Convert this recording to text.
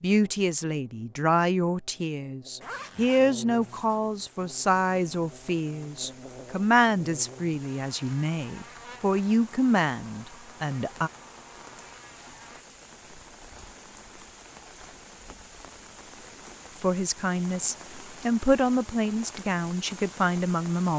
Beauteous lady, dry your tears. Here's no cause for sighs or fears. Command as freely as you may, for you command, and I... for his kindness, and put on the plainest gown she could find among them all.